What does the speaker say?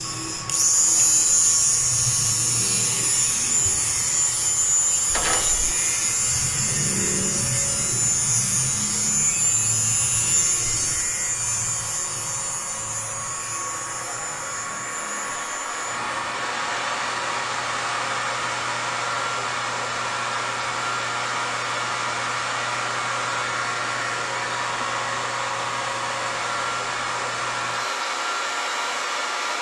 (no speech)